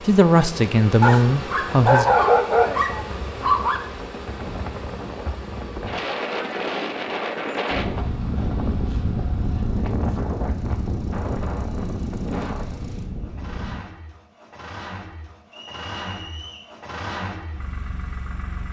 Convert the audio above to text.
Did the rustic in the moon of his...